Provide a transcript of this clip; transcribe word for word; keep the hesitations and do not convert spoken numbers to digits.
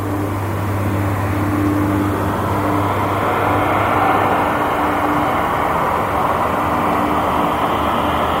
(no speech)